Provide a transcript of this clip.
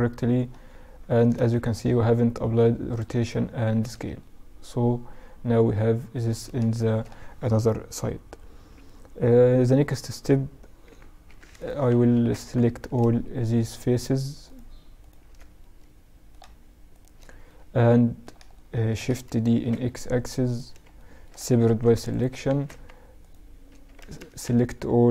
correctly, and as you can see we haven't applied rotation and scale. So now we have this in the another side. The next step, I will select all these faces and shift D in X-axis, separate by selection, select all